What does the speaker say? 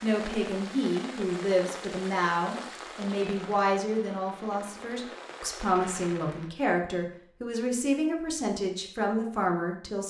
No pagan he who lives for the now and may be wiser than all philosophers, promising looking character, who is receiving a percentage from the farmer till